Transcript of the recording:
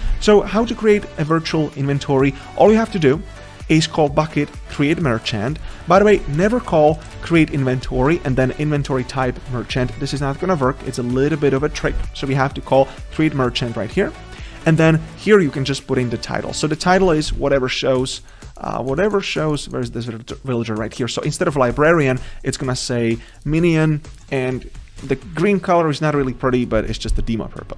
So how to create a virtual inventory? All you have to do is call bucket create merchant. By the way, never call create inventory and then inventory type merchant. This is not going to work. It's a little bit of a trick. So we have to call create merchant right here. And then here you can just put in the title. So the title is whatever shows, where's this villager right here. So instead of librarian, it's going to say minion, and the green color is not really pretty, but it's just the demo purpose.